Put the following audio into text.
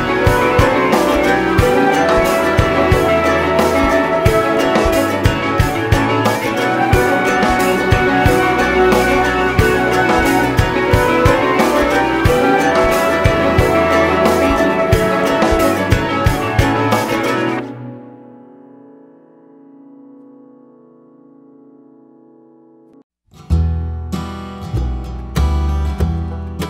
(no speech)